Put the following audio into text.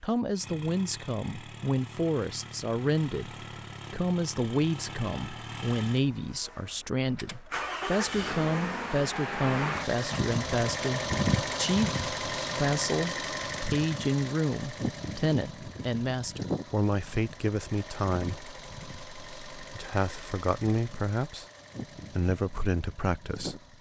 Come as the winds come when forests are rended. Come as the waves come when navies are stranded. Faster come, faster and faster. Chief, vassal, page and groom, tenant and master. For my fate giveth me time. It hath forgotten me, perhaps, and never put into practice.